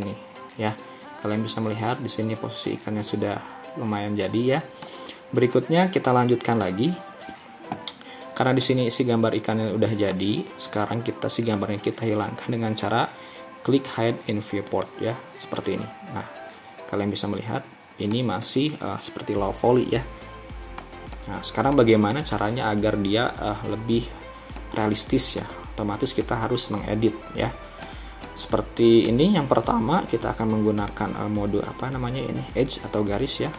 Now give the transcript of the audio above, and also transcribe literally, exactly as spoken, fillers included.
ini ya. Kalian bisa melihat di sini posisi ikannya sudah lumayan jadi ya. Berikutnya kita lanjutkan lagi. Karena di sini isi gambar ikannya udah jadi, sekarang kita si gambarnya kita hilangkan dengan cara klik hide in viewport ya, seperti ini. Nah, kalian bisa melihat ini masih uh, seperti low poly ya. Nah, sekarang bagaimana caranya agar dia uh, lebih realistis ya? Otomatis kita harus mengedit ya. Seperti ini, yang pertama kita akan menggunakan uh, mode apa namanya ini, edge atau garis ya.